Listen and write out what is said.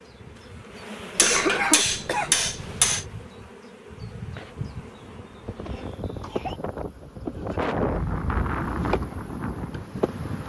(no speech)